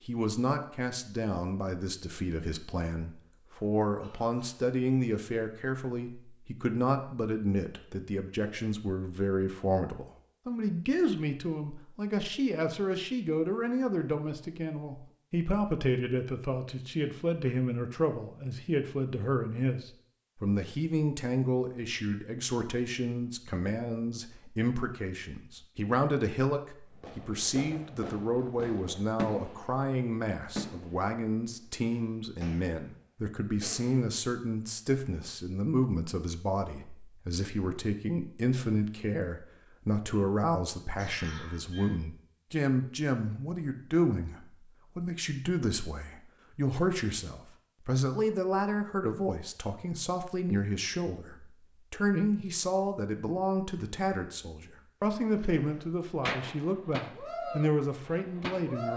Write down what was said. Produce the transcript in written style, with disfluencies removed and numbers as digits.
He was not cast down by this defeat of his plan, for, upon studying the affair carefully, he could not but admit that the objections were very formidable. "Somebody gives me to him, like a she-ass or a she-goat or any other domestic animal." He palpitated at the thought that she had fled to him in her trouble, as he had fled to her in his. From the heaving tangle issued exhortations, commands, imprecations. He rounded a hillock. He perceived that the roadway was now a crying mass of wagons, teams, and men. There could be seen a certain stiffness in the movements of his body, as if he were taking infinite care not to arouse the passion of his wound. Jim, what are you doing? What makes you do this way? You'll hurt yourself." Presently the latter heard a voice talking softly near his shoulder. Turning, he saw that it belonged to the tattered soldier. Crossing the pavement to the fly, she looked back, and there was a frightened light in her